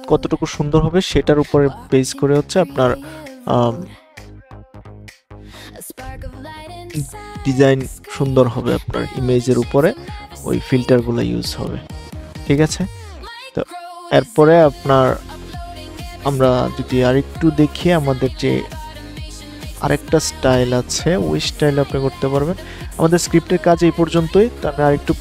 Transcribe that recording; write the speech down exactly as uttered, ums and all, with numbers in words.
কতটুকু সুন্দর হবে সেটার উপরে বেস করে হচ্ছে আপনার ডিজাইন সুন্দর হবে, আপনার ইমেজের উপরে ওই ফিল্টারগুলো ইউজ হবে। ঠিক আছে, তো এরপরে আপনার আমরা যদি আরেকটু দেখি আমাদের যে আরেকটা স্টাইল আছে ওই স্টাইল আপনি করতে পারবেন। আমাদের স্ক্রিপ্টের কাজ এই পর্যন্তই, তো আমি আরেকটু